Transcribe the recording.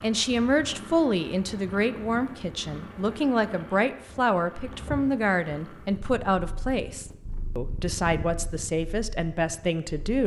and she emerged fully into the great warm kitchen, looking like a bright flower picked from the garden and put out of place. Decide what's the safest and best thing to do.